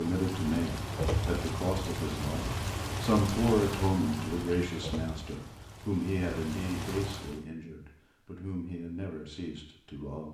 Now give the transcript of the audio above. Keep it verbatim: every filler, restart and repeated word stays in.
Admitted to me at the cost of his life some poor atonement to the gracious Master, whom he had indeed basely injured, but whom he had never ceased to love.